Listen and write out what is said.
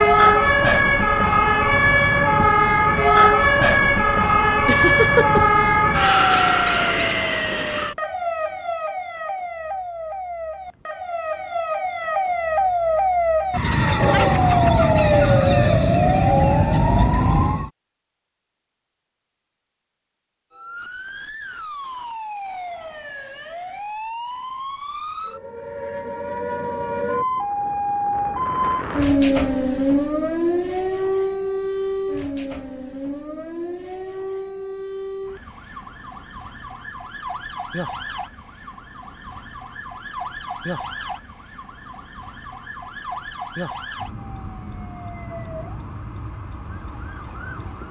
Ja.